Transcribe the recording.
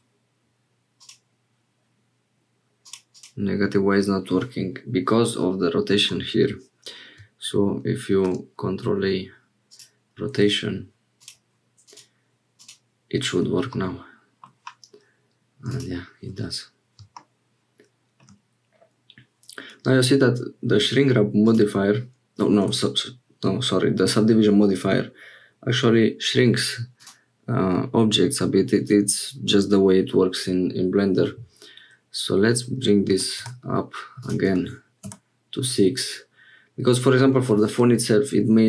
Negative Y is not working because of the rotation here. So if you control A rotation, it should work now. And yeah, it does. Now you see that the shrink wrap modifier, the subdivision modifier actually shrinks objects a bit. It's just the way it works in Blender. So let's bring this up again to 6, because for example for the phone itself it may